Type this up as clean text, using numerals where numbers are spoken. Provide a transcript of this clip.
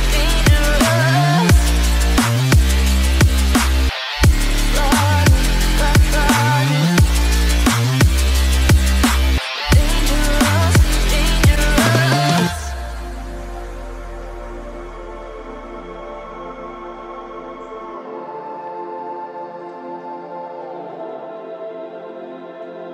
(no speech)